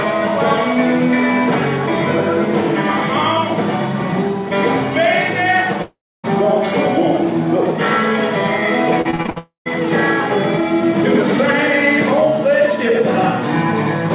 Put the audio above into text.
(no speech)